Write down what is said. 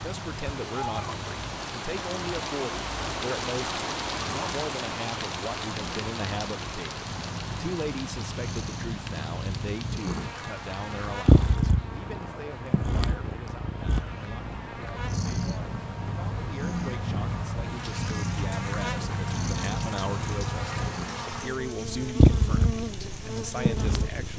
Just pretend that we're not hungry. And take only a quarter, or at most, not more than a half of what we have been in the habit of taking. The two ladies suspected the truth now, and they, too, cut down their allowance. Even if they had had fire, it was outside and not inside the state water. They found that the earthquake shock had slightly disturbed the apparatus, and it took them half an hour to adjust to it. The theory will soon be confirmed, and the scientists actually